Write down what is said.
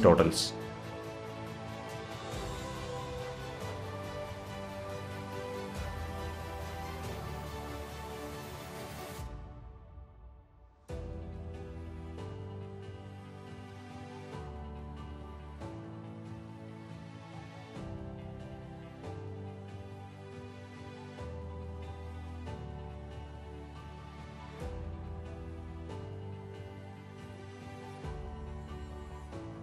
totals.